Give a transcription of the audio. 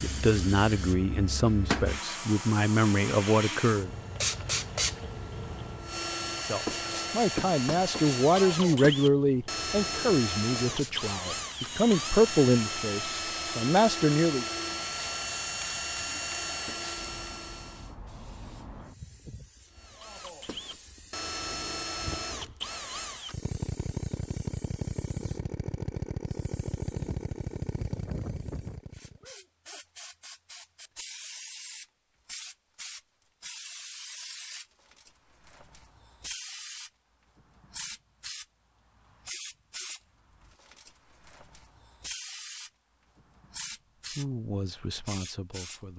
does not agree in some respects with my memory of what occurred. So, my kind master waters me regularly and curries me with a trowel. Becoming purple in the face, my master nearly... Who was responsible for the